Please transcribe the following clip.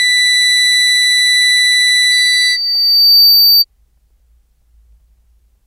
(no speech)